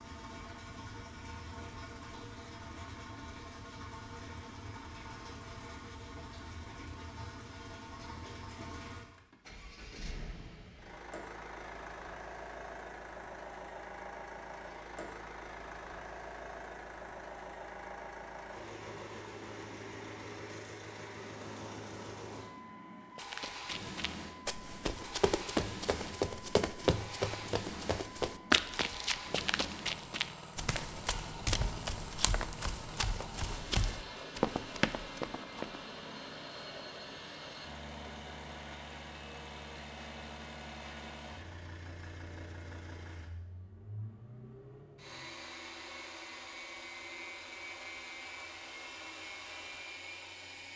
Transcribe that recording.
(no speech)